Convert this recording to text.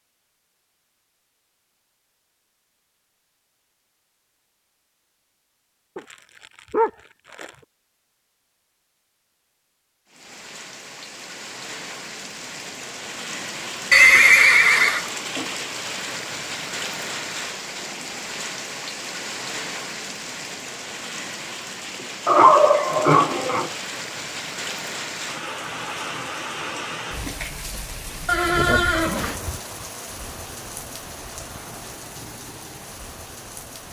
(no speech)